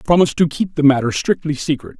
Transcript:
promised to keep the matter strictly secret.